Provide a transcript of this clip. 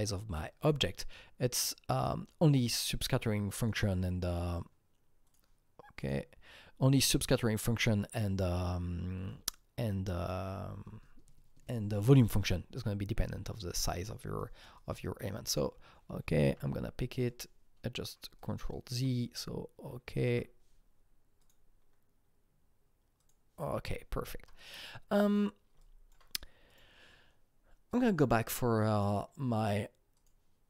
of my object. It's only subscattering function and only subscattering function and the volume function is going to be dependent of the size of your element. So I'm gonna pick it, adjust Control Z. So okay, perfect. I'm gonna go back for my